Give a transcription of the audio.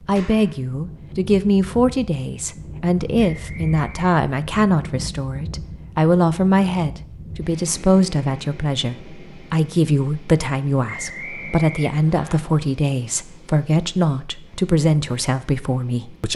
I beg you to give me 40 days, and if in that time I cannot restore it, I will offer my head to be disposed of at your pleasure. I give you the time you ask, but at the end of the 40 days, forget not to present yourself before me.